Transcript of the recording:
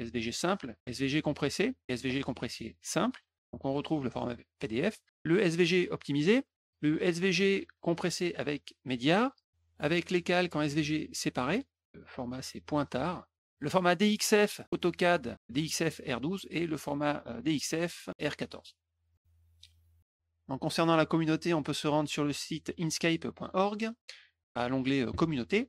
SVG simple, SVG compressé et SVG compressé simple. Donc on retrouve le format PDF. Le SVG optimisé, le SVG compressé avec média, avec les calques en SVG séparés. Le format c'est Pointard. Le format DXF AutoCAD DXF R12 et le format DXF R14. Donc, concernant la communauté, on peut se rendre sur le site inkscape.org à l'onglet Communauté.